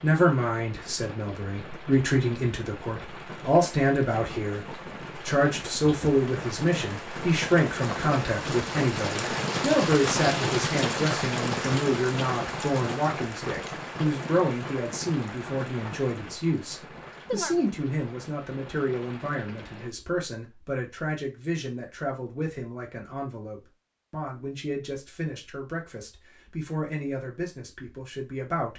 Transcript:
"Never mind," said Melbury, retreating into the court. "I'll stand about here." Charged so fully with his mission, he shrank from contact with anybody. Milburgh sat with his hands resting on the familiar knob-thorn walking stick, whose growing he had seen before he enjoyed its use. The scene to him was not the material environment of his person, but a tragic vision that traveled with him like an envelope. When she had just finished her breakfast, before any other business people should be about.